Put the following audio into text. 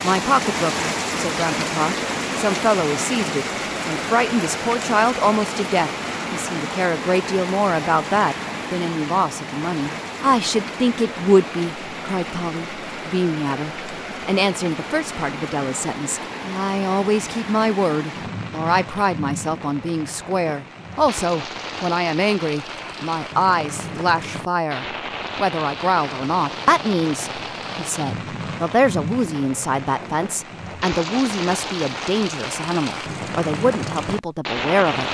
"My pocketbook," said Grandpapa. "Some fellow has seized it, and frightened this poor child almost to death. He seemed to care a great deal more about that than any loss of the money." "I should think it would be," cried Polly, beaming at her, and answering the first part of Adela's sentence. "I always keep my word, for I pride myself on being square. Also, when I am angry, my eyes flash fire, whether I growl or not." "That means," he said, "well, there's a woozy inside that fence, and the woozy must be a dangerous animal, or they wouldn't tell people to beware of it."